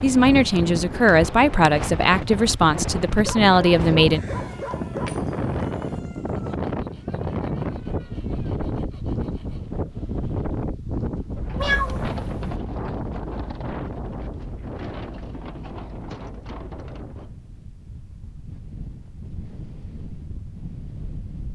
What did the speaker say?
These minor changes occur as byproducts of active response to the personality of the maiden.